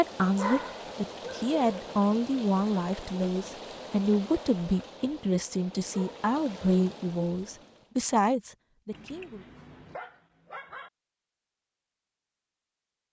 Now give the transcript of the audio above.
answered that he had only one life to lose, and it would be interesting to see how brave he was. Besides, the king would